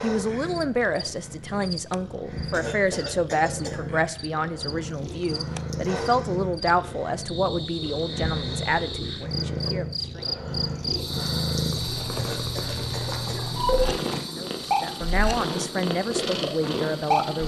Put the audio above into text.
He was a little embarrassed as to telling his uncle, for affairs had so vastly progressed beyond his original view that he felt a little doubtful as to what would be the old gentleman's attitude when he should hear of the stranger. That from now on, his friend never spoke of Lady Arabella otherwise.